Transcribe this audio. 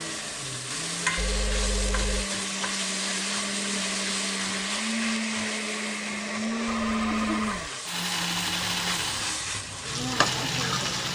(no speech)